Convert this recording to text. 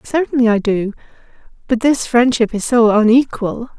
Certainly I do. But this friendship is so unequal.